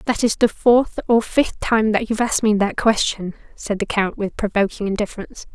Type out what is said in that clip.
"That is the 4th or 5th time that you've asked me that question," said the Count with provoking indifference.